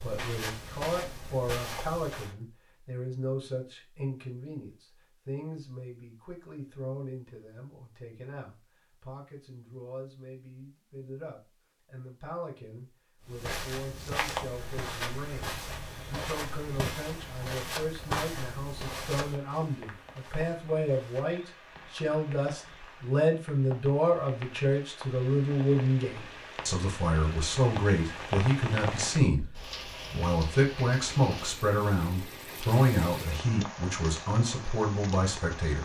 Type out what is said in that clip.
But with a carp or a pelican, there is no such inconvenience. Things may be quickly thrown into them or taken out. Pockets and drawers may be fitted up. And the pelican would afford some shelter from rain. He told Colonel French on their first night in the House of Stone at Omdurman. A pathway of white shell dust led from the door of the church to the little wooden gate. So the fire was so great that he could not be seen, while a thick black smoke spread around, throwing out a heat which was unsupportable by spectators.